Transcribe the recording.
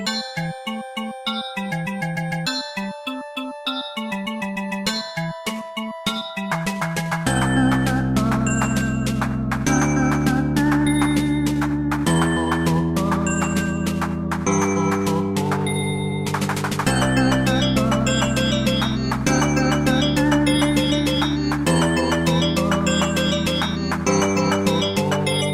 (no speech)